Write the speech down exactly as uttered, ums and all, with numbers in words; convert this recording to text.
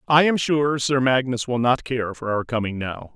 I am sure Sir Magnus will not care for our coming now.